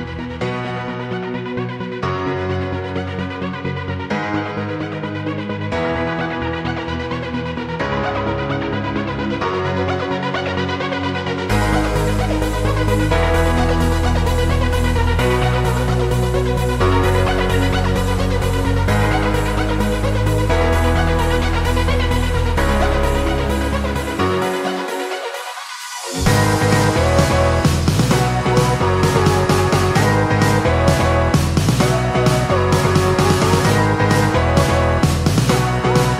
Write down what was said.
(no speech)